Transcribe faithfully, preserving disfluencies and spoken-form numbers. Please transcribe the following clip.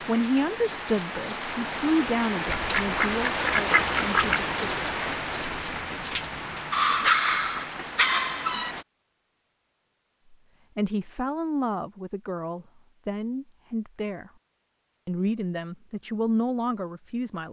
When he understood this, he flew down again to reveal courage into the city. And he fell in love with a girl then and there. And read in them that you will no longer refuse my